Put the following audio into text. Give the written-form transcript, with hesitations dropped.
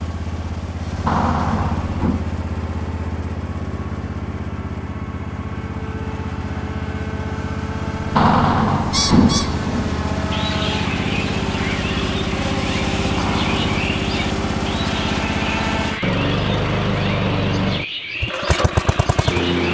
(no speech)